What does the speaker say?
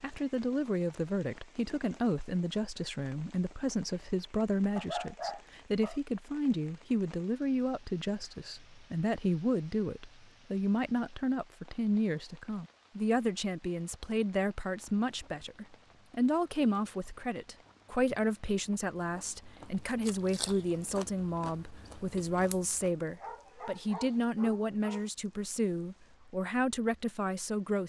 After the delivery of the verdict, he took an oath in the justice room in the presence of his brother magistrates, that if he could find you, he would deliver you up to justice, and that he would do it, though you might not turn up for 10 years to come. The other champions played their parts much better, and all came off with credit, quite out of patience at last, and cut his way through the insulting mob with his rival's saber. But he did not know what measures to pursue, or how to rectify so gross